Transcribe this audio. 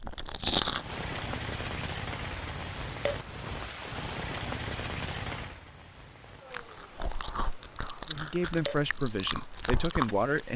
He gave them fresh provision. They took in water